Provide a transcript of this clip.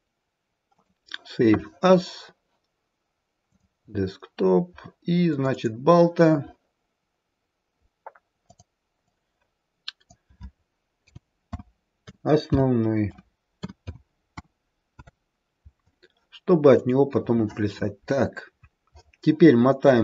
Save as. Desktop. И, значит, Balta. Основной. Чтобы от него потом и плясать. Так. Теперь мотаем